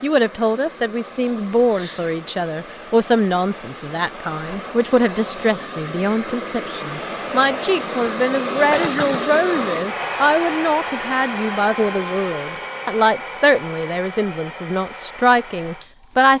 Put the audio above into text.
You would have told us that we seemed born for each other, or some nonsense of that kind, which would have distressed me beyond conception. My cheeks would have been as red as your roses. I would not have had you by for the world. That light certainly their resemblance is not striking, but I